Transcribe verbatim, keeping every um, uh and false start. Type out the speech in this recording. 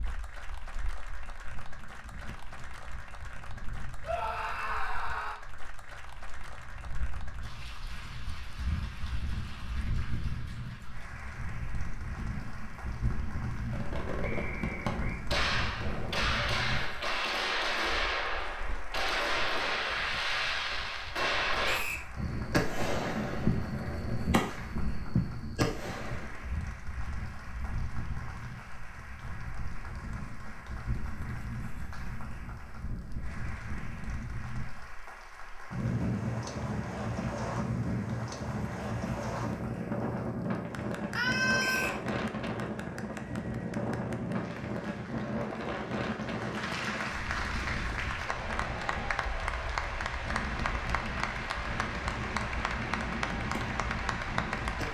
(no speech)